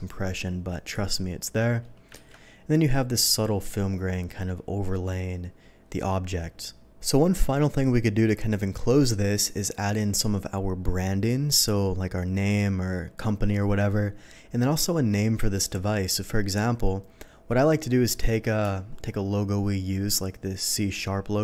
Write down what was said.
impression, but trust me, it's there. And then you have this subtle film grain kind of overlaying the object. So one final thing we could do to kind of enclose this is add in some of our branding, so like our name or company or whatever, and then also a name for this device. So for example, what I like to do is take a logo we use, like this C# logo.